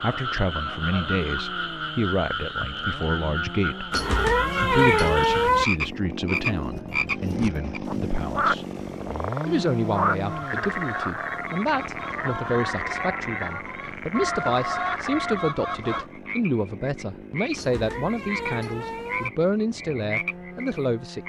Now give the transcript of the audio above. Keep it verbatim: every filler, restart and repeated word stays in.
After traveling for many days, he arrived at length before a large gate. Through the bars he could see the streets of a town, and even the palace. There is only one way out of the difficulty, and that not a very satisfactory one. But Mister Bice seems to have adopted it in lieu of a better. You may say that one of these candles would burn in still air a little over six